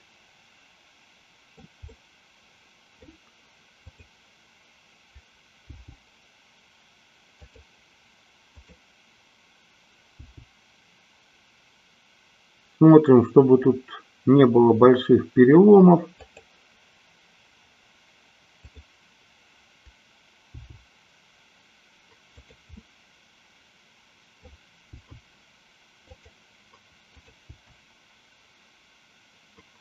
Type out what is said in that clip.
Смотрим, чтобы тут не было больших переломов.